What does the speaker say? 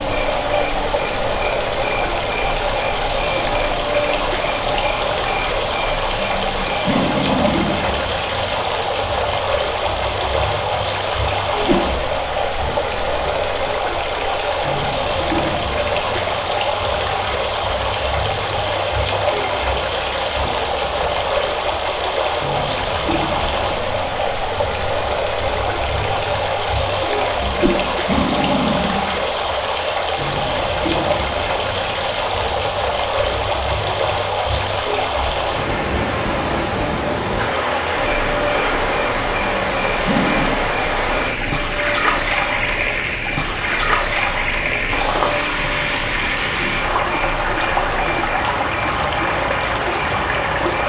(no speech)